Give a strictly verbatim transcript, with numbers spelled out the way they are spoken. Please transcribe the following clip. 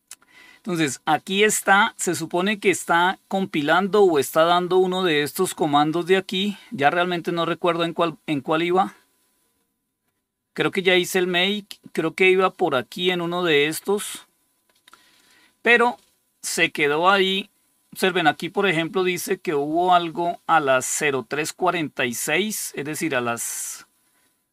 Entonces aquí está, se supone que está compilando o está dando uno de estos comandos de aquí. Ya realmente no recuerdo en cuál, en cuál iba. Creo que ya hice el make, creo que iba por aquí en uno de estos. Pero se quedó ahí. Observen, aquí por ejemplo dice que hubo algo a las cero tres cuarenta y seis, es decir, a las